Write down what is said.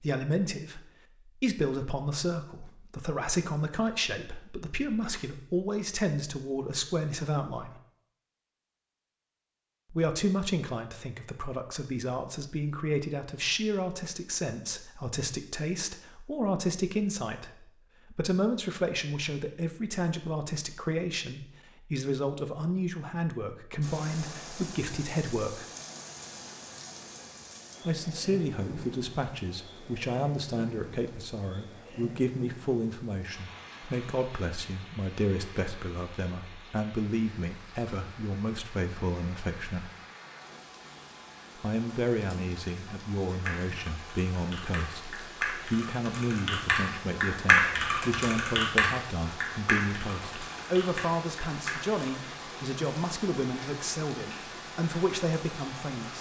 The Alimentive is built upon the circle, the Thoracic on the kite shape, but the pure Muscular always tends toward a squareness of outline. We are too much inclined to think of the products of these arts as being created out of sheer artistic sense, artistic taste, or artistic insight. But a moment's reflection will show that every tangible artistic creation is the result of unusual handwork combined with gifted headwork. I sincerely hope the dispatches, which I understand are at Cape Passaro, will give me full information. May God bless you, my dearest, best beloved Emma, and believe me, ever your most faithful and affectionate. I am very uneasy at your and Horatia being on the coast, for you cannot move if the French make the attempt, which I am told they have done and been repulsed. Over father's pants for Johnny is a job Muscular women have excelled in, and for which they have become famous.